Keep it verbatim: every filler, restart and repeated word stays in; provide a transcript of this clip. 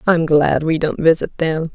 I'm glad we don't visit them.